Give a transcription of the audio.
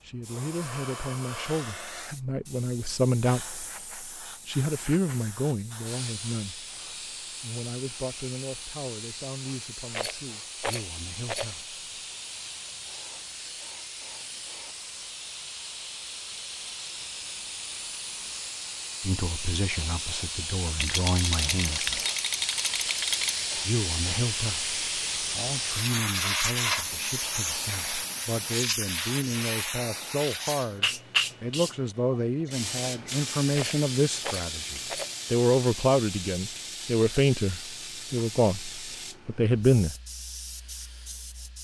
She had laid her head upon my shoulder at night when I was summoned out. She had a fear of my going, though I had none. And when I was brought to the North Tower, they found these upon my sleeve. You on the hilltop. Into a position opposite the door and drawing my hand. You on the hilltop. All train and repellers of the ships to the south. But they've been beaming those past so hard, it looks as though they even had information of this strategy. They were overclouded again. They were fainter. They were gone. But they had been there.